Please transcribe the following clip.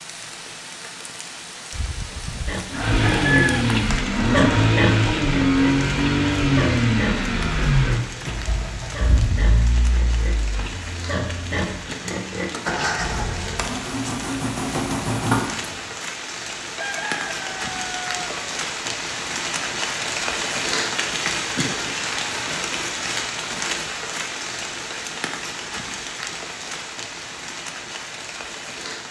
(no speech)